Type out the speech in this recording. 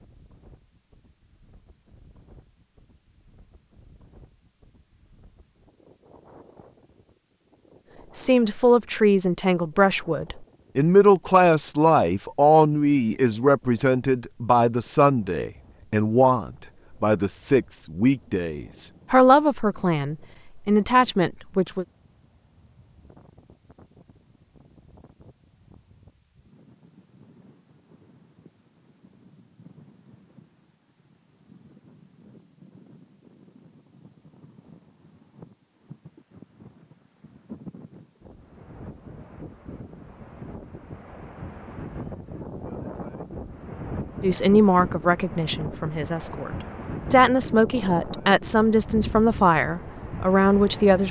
Seemed full of trees and tangled brushwood. In middle-class life, ennui is represented by the Sunday and want by the 6 weekdays. Her love of her clan, an attachment which was produce any mark of recognition from his escort. Sat in the smoky hut at some distance from the fire, around which the others